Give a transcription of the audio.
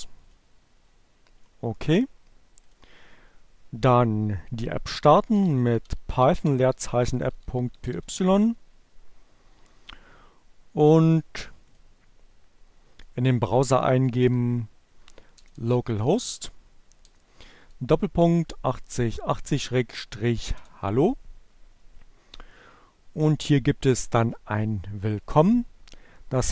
Okay. Dann die App starten mit Python Leerzeichen app.py und in den Browser eingeben localhost Doppelpunkt 8080/hallo und hier gibt es dann ein Willkommen. Das